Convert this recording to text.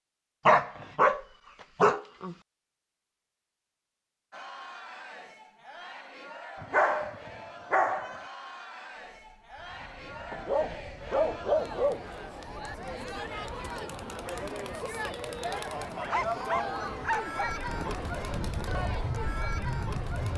(no speech)